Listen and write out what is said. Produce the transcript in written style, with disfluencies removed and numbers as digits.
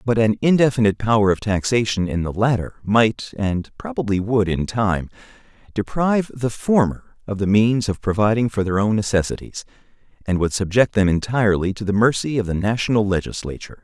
but an indefinite power of taxation in the latter might, and probably would in time, deprive the former of the means of providing for their own necessities, and would subject them entirely to the mercy of the national legislature.